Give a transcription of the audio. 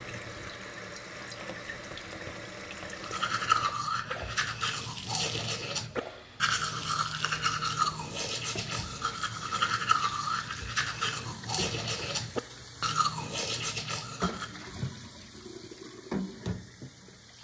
(no speech)